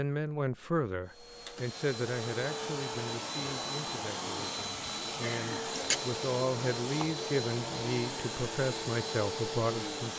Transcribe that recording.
And men went further and said that I had actually been received into that religion, and withal had leave given me to profess myself a Protestant